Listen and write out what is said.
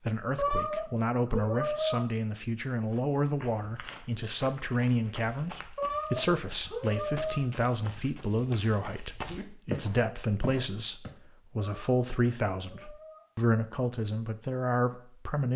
that an earthquake will not open a rift someday in the future and lower the water into subterranean caverns? Its surface lay 15,000 feet below the zero height. Its depth in places was a full 3,000. We're in occultism, but there are premonitions